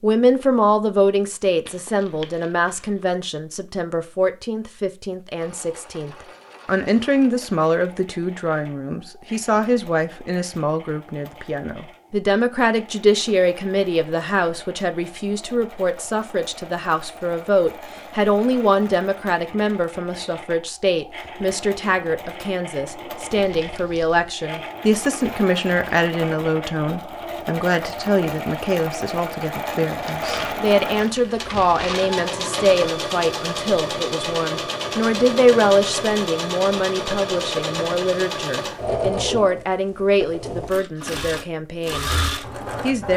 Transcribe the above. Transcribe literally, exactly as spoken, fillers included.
Women from all the voting states assembled in a mass convention September fourteenth, fifteenth, and sixteenth. On entering the smaller of the two drawing rooms, he saw his wife in a small group near the piano. The Democratic Judiciary Committee of the House, which had refused to report suffrage to the House for a vote, had only one Democratic member from a suffrage state, Mister Taggart of Kansas, standing for re-election. The Assistant Commissioner added in a low tone, "I'm glad to tell you that Michaelis is altogether clear of this." They had answered the call, and they meant to stay in the fight until it was won. Nor did they relish spending more money publishing more literature, in short, adding greatly to the burdens of their campaign. He's there.